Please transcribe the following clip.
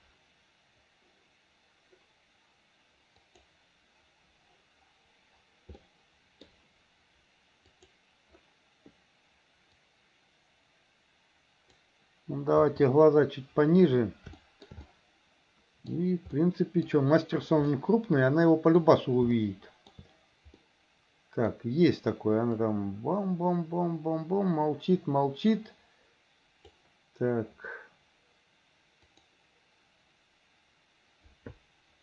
Ну, давайте глаза чуть пониже. И, в принципе, что, мастерсон не крупный, она его полюбасу увидит. Так, есть такое. Она там бам-бам-бам-бам-бам, молчит, молчит. Так.